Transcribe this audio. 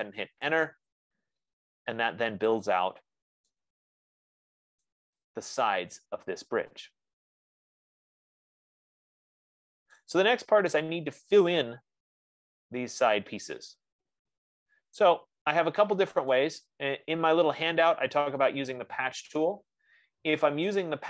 and hit enter. And that then builds out the sides of this bridge. So the next part is I need to fill in these side pieces. So I have a couple different ways. In my little handout, I talk about using the patch tool. If I'm using the